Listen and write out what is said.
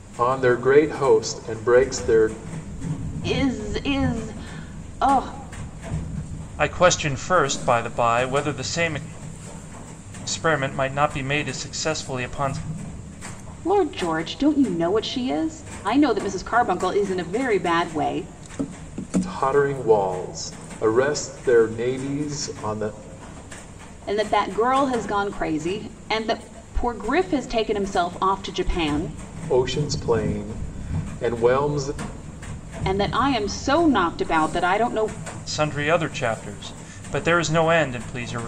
on their great host and breaks their... I question first, by the by, whether the same experiment might not be made as successfully upon... Lord George, don't you know what she is? I know that Mrs. Carbuncle is in a very bad way. Tottering walls. Arrest their navies on the... And that girl has gone crazy, and that poor Griff has taken himself off to Japan. Ocean's Plain, and whelms... And that I am so knocked about that I don't know... Sundry other chapters. But there is no end, and please your...